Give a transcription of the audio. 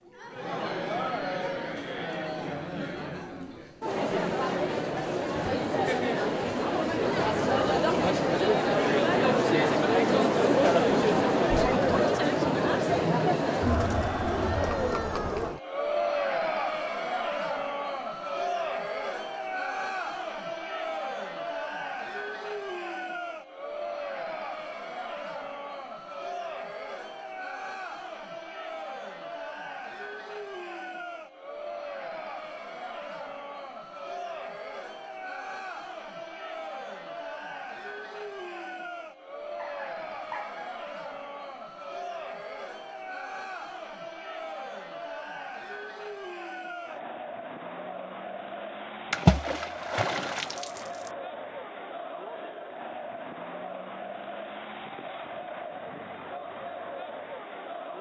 (no speech)